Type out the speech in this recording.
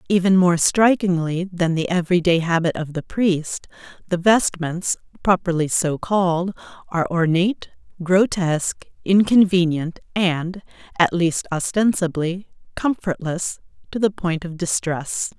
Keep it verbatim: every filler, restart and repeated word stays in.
Even more strikingly than the everyday habit of the priest, the vestments, properly so called, are ornate, grotesque, inconvenient, and, at least ostensibly, comfortless to the point of distress.